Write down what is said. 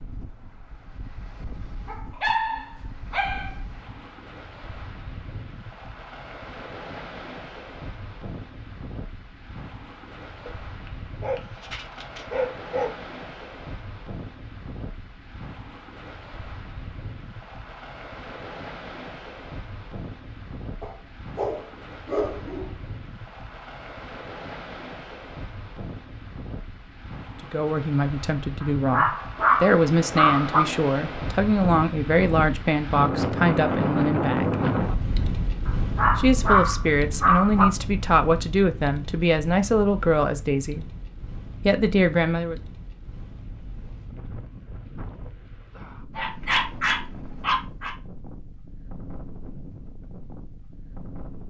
To go where he might be tempted to do wrong. There was Miss Nan, to be sure, tugging along a very large bandbox tied up in a linen bag. She is full of spirits, and only needs to be taught what to do with them to be as nice a little girl as Daisy. Yet the dear grandmother was...